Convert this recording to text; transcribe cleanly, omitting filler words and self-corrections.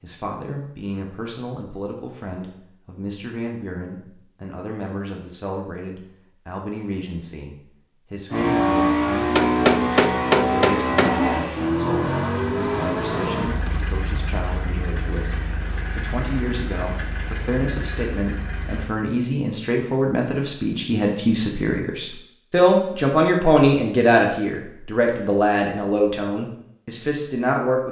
his father being a personal and political friend of Mr. Van Buren and other members of the celebrated Albany Regency. His home life was conversation a precocious child enjoyed to listen. But 20 years ago, for clearness of statement and for an easy and straightforward method of speech, he had few superiors. "Phil, jump on your pony and get out of here," directed the lad in a low tone. His fists did not work with